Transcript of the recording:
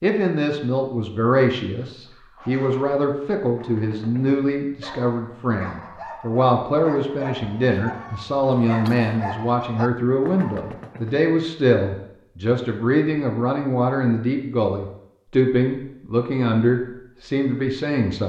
If in this Milt was veracious, he was rather fickle to his newly discovered friend, for while Claire was finishing dinner, a solemn young man was watching her through a window. The day was still, just a breathing of running water in the deep gully. Stooping, looking under, seemed to be saying something.